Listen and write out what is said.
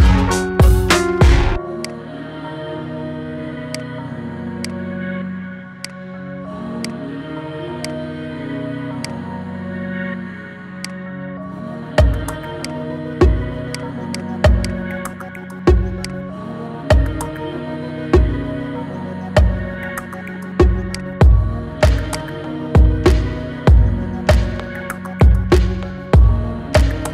(no speech)